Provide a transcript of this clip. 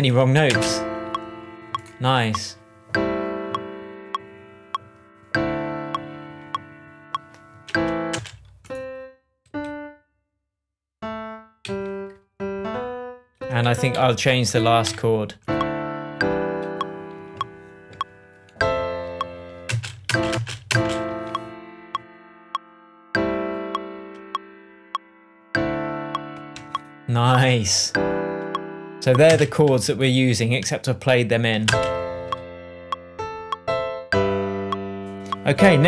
Any wrong notes? Nice. And I think I'll change the last chord. Nice. So they're the chords that we're using, except I've played them in. Okay.